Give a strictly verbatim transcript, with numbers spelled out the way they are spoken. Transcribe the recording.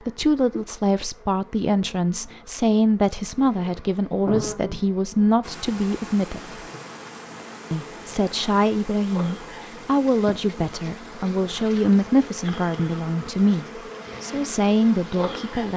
The two little slaves barred the entrance, saying that his mother had given orders that he was not to be admitted. Said Scheih Ibrahim, "I will lodge you better, and will show you a magnificent garden belonging to me." So saying, the doorkeeper